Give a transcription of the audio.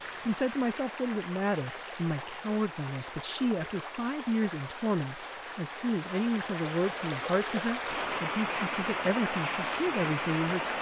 and said to myself, what does it matter in my cowardliness? But she, after 5 years in torment, as soon as anyone says a word from the heart to her, it makes her forget everything, forgive everything, and her